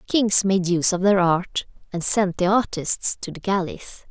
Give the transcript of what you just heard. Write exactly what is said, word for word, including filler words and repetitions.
Kings made use of their art and sent the artists to the galleys.